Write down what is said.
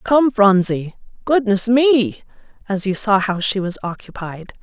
Come, Phronsie. Goodness me!" as you saw how she was occupied.